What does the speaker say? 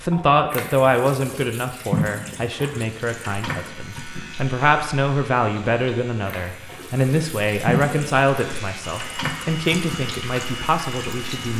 often thought that though I wasn't good enough for her, I should make her a kind husband, and perhaps know her value better than another, and in this way I reconciled it to myself, and came to think it might be possible that we should be